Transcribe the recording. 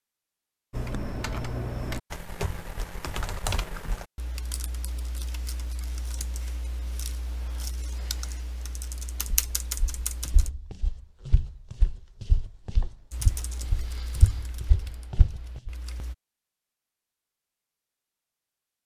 (no speech)